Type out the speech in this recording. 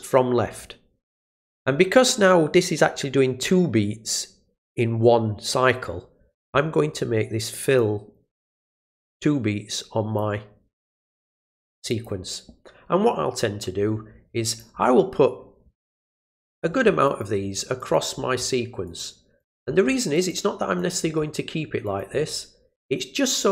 from left. And because now this is actually doing 2 beats in one cycle, I'm going to make this fill 2 beats on my sequence. And what I'll tend to do is I will put a good amount of these across my sequence. And the reason is, it's not that I'm necessarily going to keep it like this. It's just so